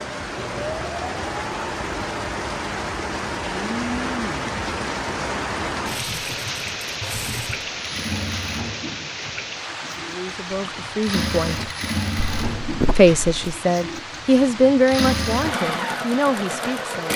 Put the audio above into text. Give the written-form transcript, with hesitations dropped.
Above the freezing point. Face it, she said. He has been very much wanted. You know he speaks so.